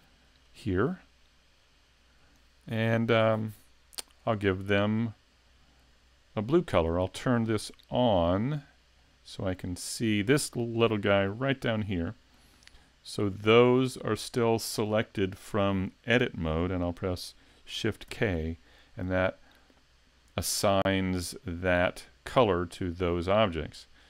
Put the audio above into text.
here. And I'll give them a blue color. I'll turn this on so I can see this little guy right down here. So those are still selected from edit mode, and I'll press Shift K, and that assigns that color to those objects.